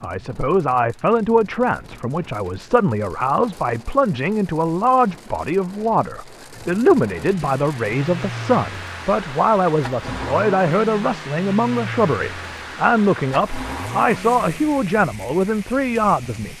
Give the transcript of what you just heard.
I suppose I fell into a trance from which I was suddenly aroused by plunging into a large body of water, illuminated by the rays of the sun. But while I was thus employed, I heard a rustling among the shrubbery, and looking up, I saw a huge animal within 3 yards of me.